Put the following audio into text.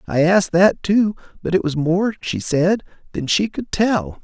I asked that too, but it was more, she said, than she could tell.